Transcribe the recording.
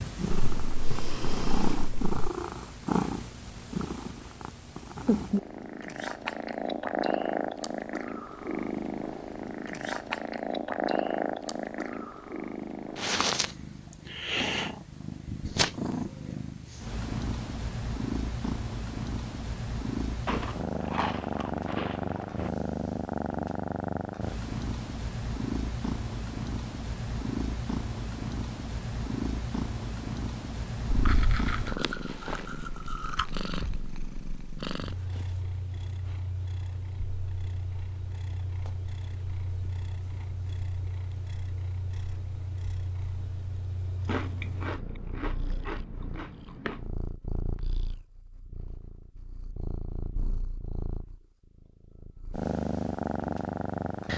(no speech)